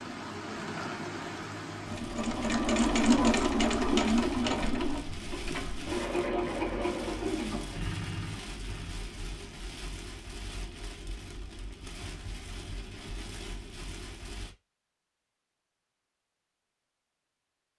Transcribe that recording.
(no speech)